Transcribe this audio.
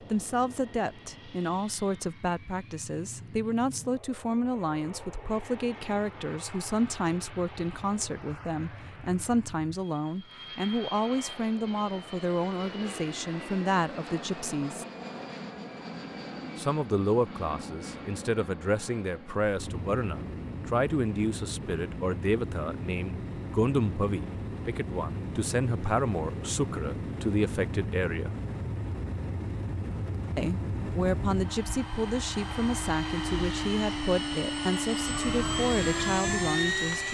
Themselves adept in all sorts of bad practices, they were not slow to form an alliance with profligate characters who sometimes worked in concert with them, and sometimes alone, and who always framed the model for their own organization from that of the gypsies. Some of the lower classes, instead of addressing their prayers to Varuna, try to induce a spirit or devata named Gondumpavi, Picket One, to send her paramour Sukra to the affected area. Whereupon the gypsy pulled the sheep from a sack into which he had put it and substituted for it a child belonging to his tribe.